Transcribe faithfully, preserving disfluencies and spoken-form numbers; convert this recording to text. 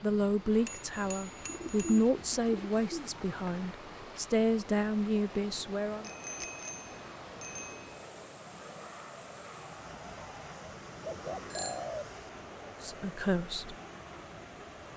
The low bleak tower, with nought save wastes behind, stares down the abyss whereon accursed.